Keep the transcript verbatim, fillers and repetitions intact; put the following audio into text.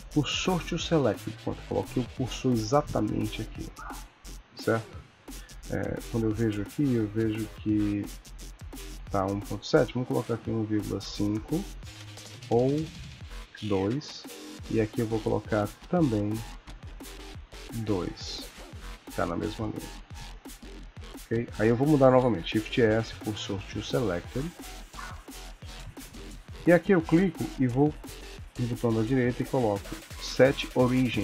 cursor to select, pronto, coloquei o cursor exatamente aqui, certo? É, quando eu vejo aqui, eu vejo que tá um ponto sete, vamos colocar aqui um vírgula cinco ou dois, e aqui eu vou colocar também dois, ficar na mesma linha. Okay? Aí eu vou mudar novamente, Shift S, cursor to selected, e aqui eu clico e vou no botão da direita e coloco Set Origin.